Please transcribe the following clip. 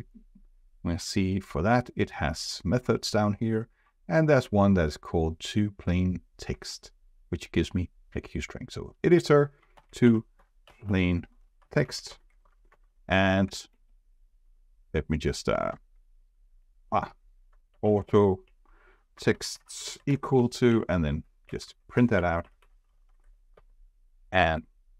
We see for that it has methods down here, and there's one that is called toPlainText, which gives me a QString. So editor toPlainText, and let me just auto text equal to, and then just print that out. And